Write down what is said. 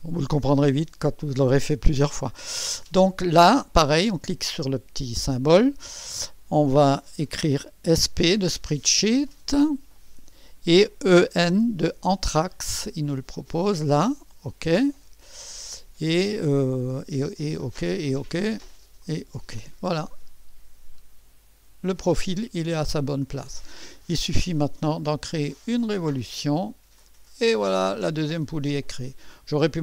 Vous le comprendrez vite quand vous l'aurez fait plusieurs fois. Donc là, pareil, on clique sur le petit symbole. On va écrire SP de spreadsheet et EN de Anthrax. Il nous le propose là. OK. Et OK, et OK, et OK. Voilà. Le profil, il est à sa bonne place. Il suffit maintenant d'en créer une révolution. Et voilà, la deuxième poulie est créée. J'aurais pu